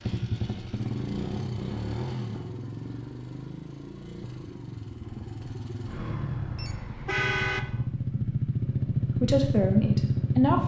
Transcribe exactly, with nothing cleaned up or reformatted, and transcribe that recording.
We took the road we need. Enough